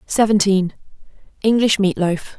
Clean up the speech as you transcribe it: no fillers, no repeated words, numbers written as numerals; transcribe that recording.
17. English meatloaf.